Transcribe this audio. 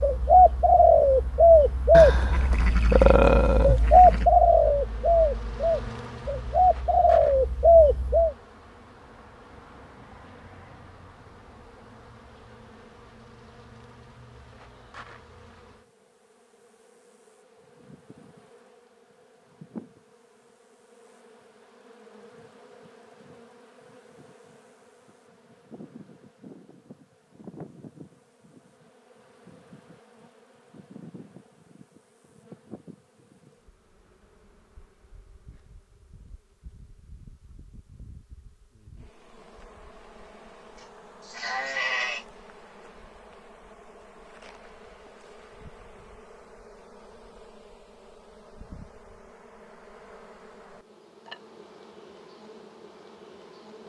(no speech)